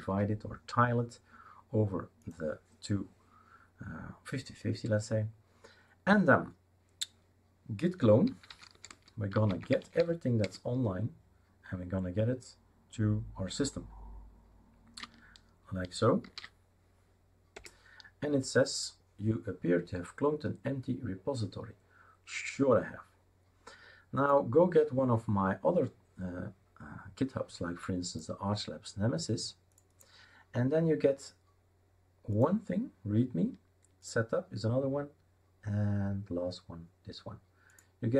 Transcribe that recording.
divide it or tile it over the two 50-50, let's say. And then git clone, we're gonna get everything that's online and we're gonna get it to our system like so. And it says you appear to have cloned an empty repository. Sure I have. Now go get one of my other GitHubs, like for instance the Arch Labs Nemesis, and then you get one thing, readme, setup is another one, and last one, this one. You get